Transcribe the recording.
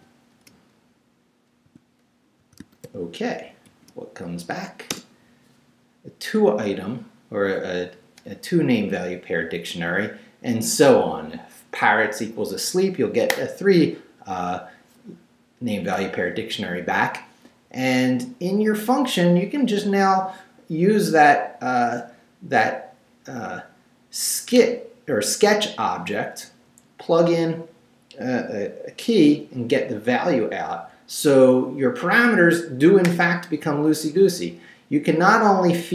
Okay, what comes back? A 2-item or a 2-name value pair dictionary, and so on. If parrots equals asleep, you'll get a 3-name value pair dictionary back. And in your function, you can just now use that sketch object, plug in a key, and get the value out. So your parameters do in fact become loosey-goosey. You can not only